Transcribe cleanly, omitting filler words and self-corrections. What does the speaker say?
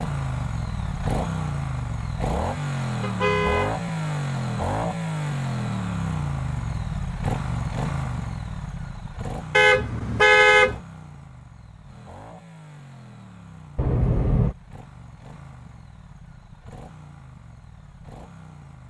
(no speech)